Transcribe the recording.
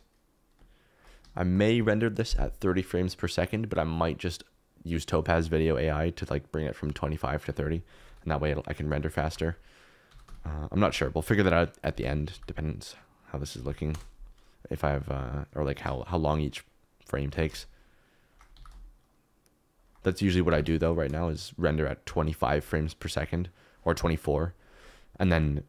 I may render this at 30 frames per second, but I might just use Topaz Video AI to like bring it from 25 to 30, and that way I can render faster. I'm not sure. We'll figure that out at the end. Depends how this is looking. If I have, or like how long each frame takes. That's usually what I do though right now, is render at 25 frames per second or 24, and then